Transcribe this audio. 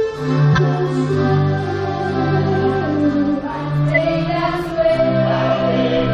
(no speech)